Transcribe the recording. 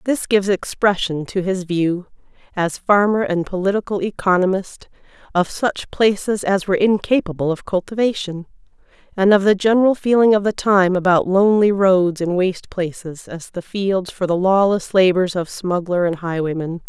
This gives expression to his view, as farmer and political economist, of such places as were incapable of cultivation, and of the general feeling of the time about lonely roads and waste places as the fields for the lawless labors of smuggler and highwayman.